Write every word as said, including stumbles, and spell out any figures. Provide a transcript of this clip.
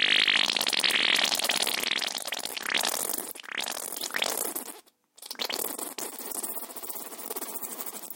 (no speech)